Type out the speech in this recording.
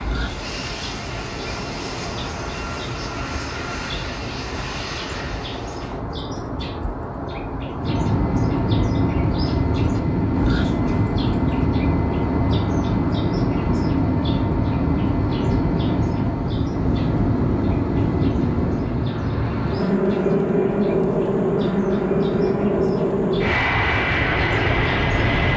(no speech)